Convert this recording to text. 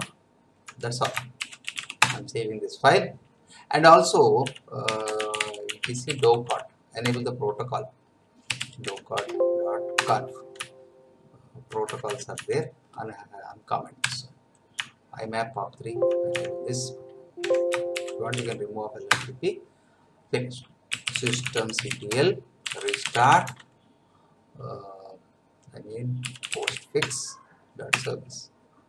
That's all. I'm saving this file, and also etc docart, enable the protocol docart.conf. Protocols are there and comment. So, IMAP POP3, this if you want you can remove LMTP, finish. Systemctl restart again postfix.service.